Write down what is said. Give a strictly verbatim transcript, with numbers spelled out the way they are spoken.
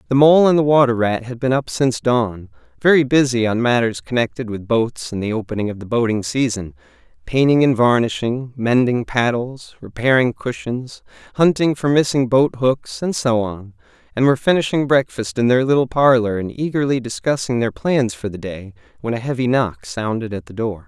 The mole and the water rat had been up since dawn, very busy on matters connected with boats and the opening of the boating season, painting and varnishing, mending paddles, repairing cushions, hunting for missing boat hooks, and so on, and were finishing breakfast in their little parlor and eagerly discussing their plans for the day when a heavy knock sounded at the door.